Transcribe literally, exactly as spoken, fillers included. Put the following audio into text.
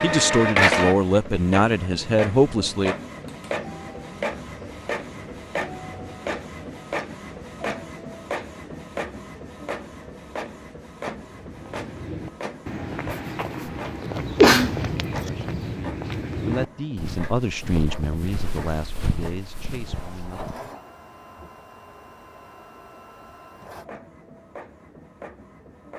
He distorted his lower lip and nodded his head hopelessly. We let these and other strange memories of the last few days chase one another.